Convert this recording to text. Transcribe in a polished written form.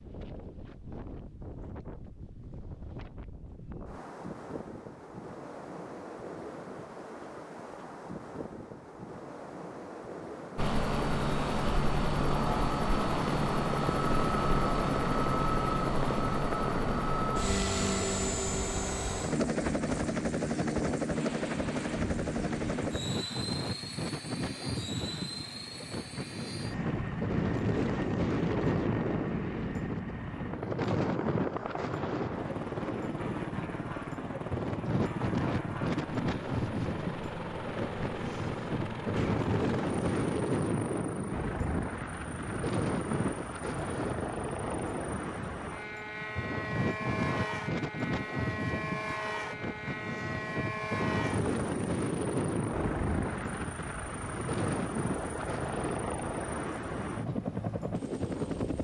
(no speech)